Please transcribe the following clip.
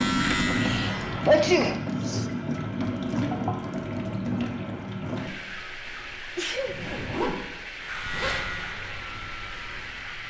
Achoo!